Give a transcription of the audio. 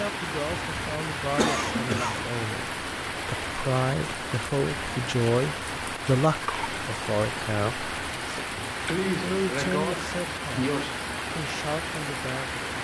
We also found the garnets coming back home. The pride, the hope, the joy, the luck of Warwick Cow. Please return the set and sharpen the back.